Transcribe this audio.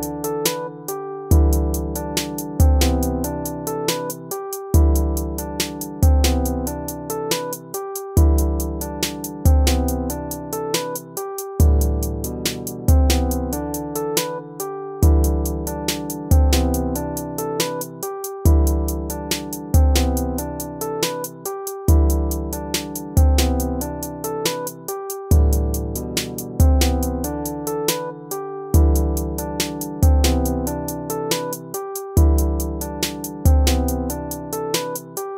(no speech)